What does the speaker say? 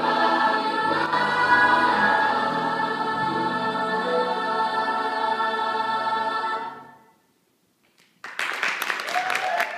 (no speech)